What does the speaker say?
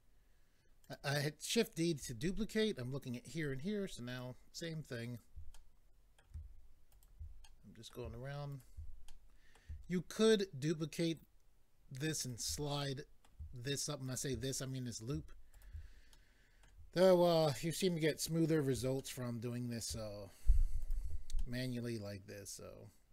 I hit Shift D to duplicate. I'm looking at here and here, so now same thing. I'm just going around. You could duplicate this and slide this up. When I say this, I mean this loop. Though you seem to get smoother results from doing this manually like this. So